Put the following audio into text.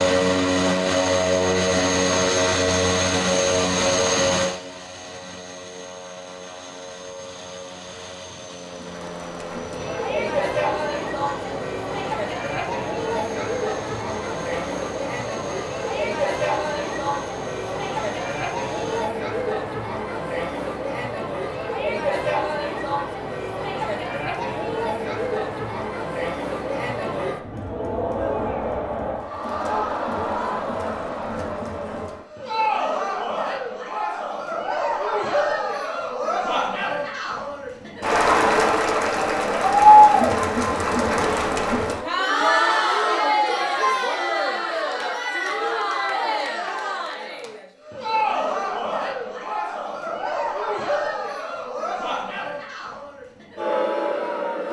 (no speech)